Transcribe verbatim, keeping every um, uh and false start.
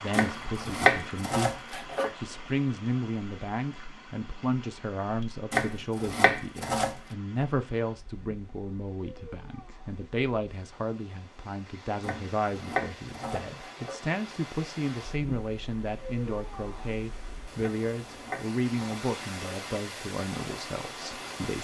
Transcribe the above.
Then is Puss's opportunity. She springs nimbly on the bank and plunges her arms up to the shoulders of the air, and never fails to bring poor Moe to bank, and the daylight has hardly had time to dazzle his eyes before he is dead. It stands to Pussy in the same relation that indoor croquet, billiards, or reading a book in bed does to our noble selves. They